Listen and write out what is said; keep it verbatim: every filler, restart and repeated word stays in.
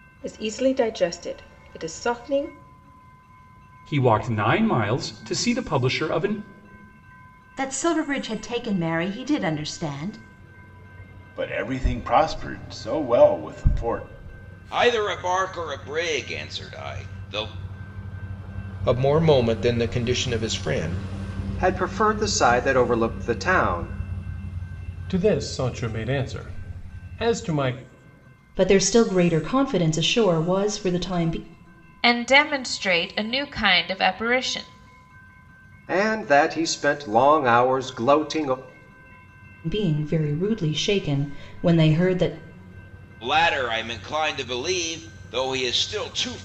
is easily digested. It is softening. He walked nine miles to see the publisher of an... That Silverbridge had taken Mary, he did understand. But everything prospered so well with the fort. Either a bark or a brig, answered I, though... Of more moment than the condition of his friend, had preferred the side that overlooked the town. To this Sancho made answer, as to my... But their still greater confidence ashore was, for the time being... And demonstrate a new kind of apparition. And that he spent long hours gloating... Being very rudely shaken when they heard that... Latter I'm inclined to believe, though he is still too